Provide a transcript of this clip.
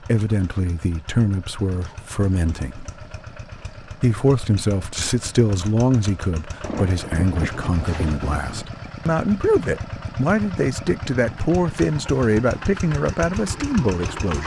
Evidently, the turnips were fermenting. He forced himself to sit still as long as he could, but his anguish conquered him at last. Mountain, prove it. Why did they stick to that poor, thin story about picking her up out of a steamboat explosion?